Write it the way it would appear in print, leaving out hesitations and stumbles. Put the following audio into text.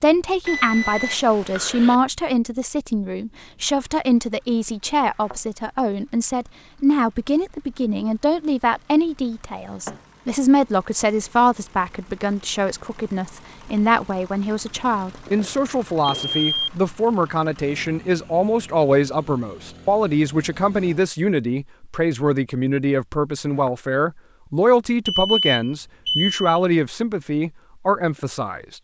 Then taking Anne by the shoulders, she marched her into the sitting room, shoved her into the easy chair opposite her own, and said, "Now begin at the beginning, and don't leave out any details." Mrs. Medlock had said his father's back had begun to show its crookedness in that way when he was a child. In social philosophy, the former connotation is almost always uppermost. Qualities which accompany this unity, praiseworthy community of purpose and welfare, loyalty to public ends, mutuality of sympathy, are emphasized.